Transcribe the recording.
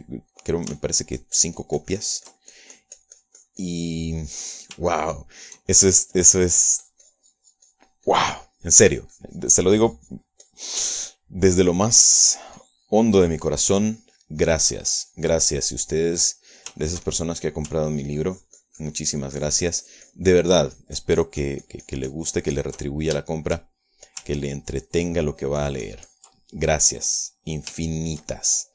me parece que 5 copias. Y wow, eso es wow, en serio, se lo digo desde lo más hondo de mi corazón. Gracias. Y ustedes, de esas personas que han comprado mi libro, muchísimas gracias. De verdad, espero que le guste, que le retribuya la compra, que le entretenga lo que va a leer. Gracias infinitas.